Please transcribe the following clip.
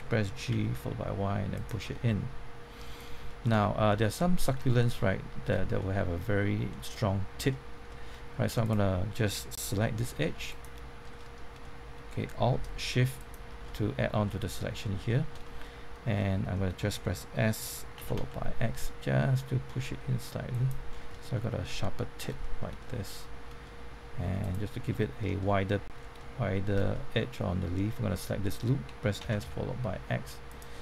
press G followed by Y and then push it in. Now there's some succulents, right, that will have a very strong tip, right? So I'm gonna just select this edge. Okay, Alt Shift to add on to the selection here, and I'm gonna just press S followed by X just to push it in slightly. So I got a sharper tip like this, and just to give it a wider edge on the leaf, I'm gonna select this loop, press S followed by X,